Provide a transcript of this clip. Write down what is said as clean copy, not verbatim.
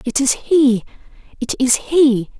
It is he! It is he!